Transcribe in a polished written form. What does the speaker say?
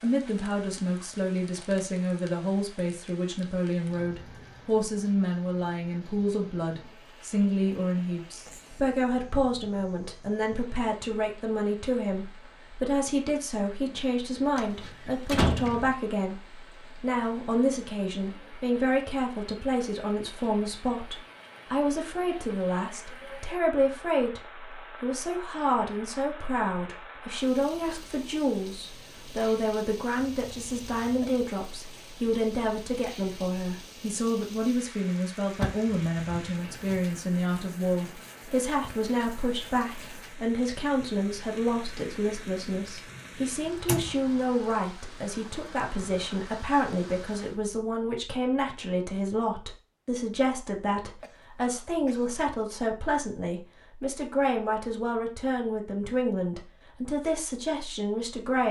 Amid the powder smoke slowly dispersing over the whole space through which Napoleon rode, horses and men were lying in pools of blood, singly or in heaps. Burgo had paused a moment, and then prepared to rake the money to him. But as he did so, he changed his mind, and pushed it all back again, now, on this occasion, being very careful to place it on its former spot. I was afraid to the last, terribly afraid. It was so hard and so proud. If she would only ask for jewels, though they were the Grand Duchess's diamond eardrops, he would endeavour to get them for her. He saw that what he was feeling was felt by all the men about him experienced in the art of war. His hat was now pushed back, and his countenance had lost its listlessness. He seemed to assume no right, as he took that position, apparently because it was the one which came naturally to his lot. This suggested that, as things were settled so pleasantly, Mr. Grey might as well return with them to England, and to this suggestion Mr. Grey